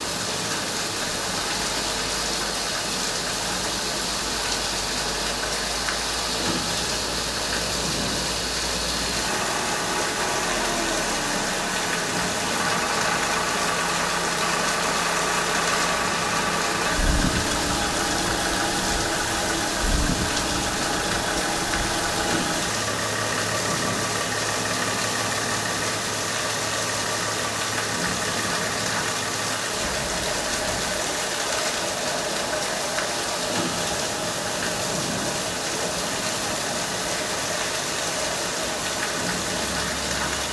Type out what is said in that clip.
(no speech)